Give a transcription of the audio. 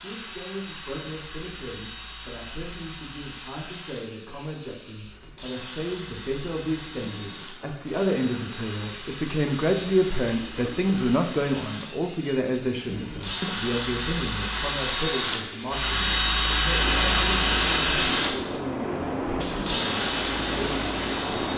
Each day President Citizen for our president to do hard to say the common objectives and have saved the better of the extended. At the other end of the table, it became gradually apparent that things were not going on altogether as they should have been. We have the opinion that Conrad Phillips was the master.